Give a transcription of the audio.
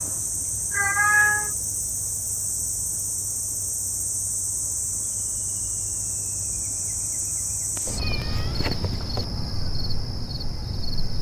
(no speech)